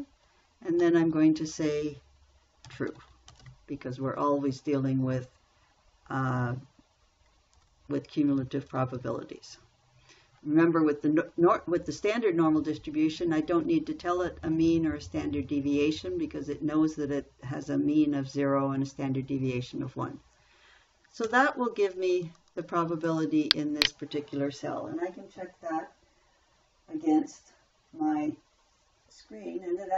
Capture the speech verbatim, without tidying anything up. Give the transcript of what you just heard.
and then I'm going to say true, because we're always dealing with uh, with cumulative probabilities. Remember, with the nor with the standard normal distribution, I don't need to tell it a mean or a standard deviation, because it knows that it has a mean of zero and a standard deviation of one. So that will give me the probability in this particular cell, and I can check that against my screen, and it